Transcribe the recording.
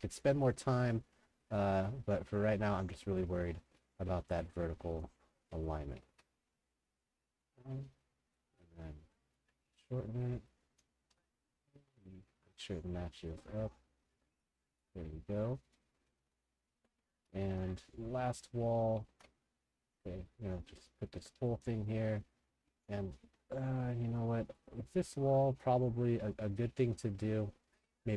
could spend more time, but for right now, I'm just really worried about that vertical alignment. And then shorten it. Make sure it matches up. There we go. And last wall. Okay, just put this whole thing here. And you know what? With this wall, probably a good thing to do.